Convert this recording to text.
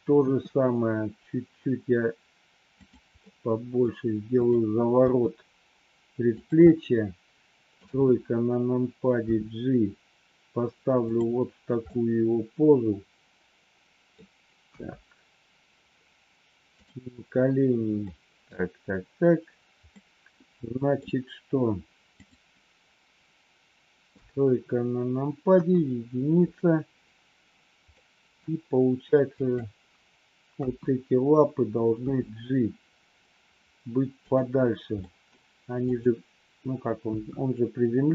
То же самое, чуть-чуть я побольше сделаю заворот предплечья. Тройка на нумпаде G. Поставлю вот в такую его позу. Так. Колени. Так. Значит, что? Тройка на нумпаде, единица. И получается, вот эти лапы должны G быть подальше. Они же, ну как он же приземляется.